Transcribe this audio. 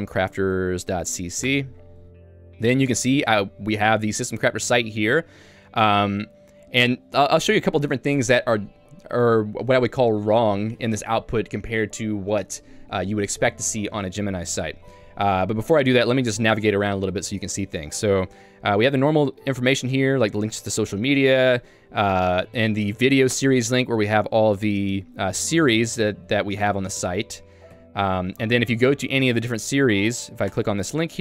crafters.cc. Then you can see we have the System Crafter site here. And I'll show you a couple different things that are what I would call wrong in this output compared to what you would expect to see on a Gemini site. But before I do that, let me just navigate around a little bit so you can see things. So we have the normal information here, like the links to social media, and the video series link where we have all the series that we have on the site. And then if you go to any of the different series, if I click on this link here,